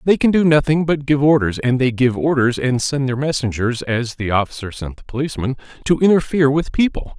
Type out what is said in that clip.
They can do nothing but give orders, and they give orders and send their messengers, as the officer sent the policeman, to interfere with people.